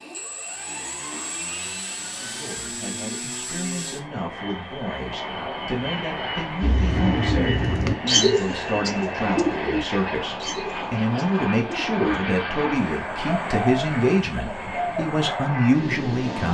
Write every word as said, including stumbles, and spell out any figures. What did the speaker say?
And had experience enough with boys to know that it would be necessary to prevent me from starting to travel with the circus. And in order to make sure that Toby would keep to his engagement, he was unusually kind.